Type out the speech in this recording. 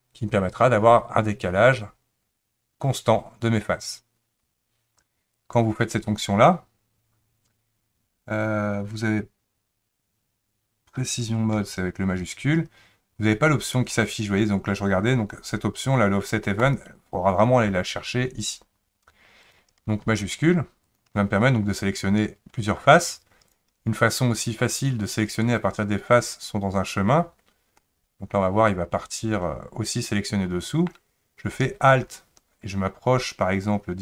qui me permettra d'avoir un décalage constant de mes faces. Quand vous faites cette fonction-là, vous avez précision mode, c'est avec le majuscule. Vous n'avez pas l'option qui s'affiche, vous voyez, donc là je regardais, donc cette option là, l'offset even, il faudra vraiment aller la chercher ici. Donc majuscule, va me permettre donc de sélectionner plusieurs faces. Une façon aussi facile de sélectionner à partir des faces sont dans un chemin. Donc là on va voir, il va partir aussi sélectionner dessous. Je fais Alt et je m'approche par exemple